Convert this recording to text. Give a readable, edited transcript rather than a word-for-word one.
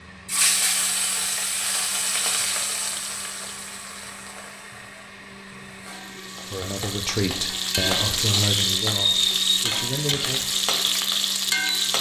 For another retreat after unloading the raft, which is in the